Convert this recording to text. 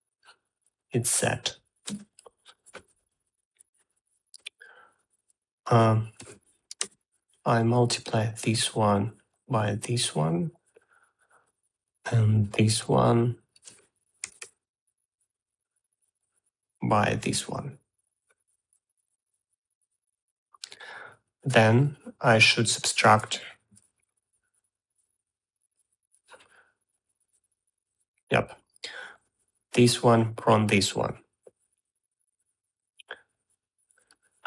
it's set. I multiply this one by this one and this one by this one. Then I should subtract. Yep. This one from this one.